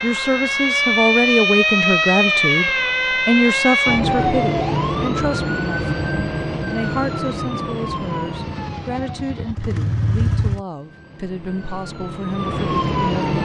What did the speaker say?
Your services have already awakened her gratitude, and your sufferings her pity. And trust me, my friend, in a heart so sensible as hers, gratitude and pity lead to love. If it had been possible for him to forget the benevolent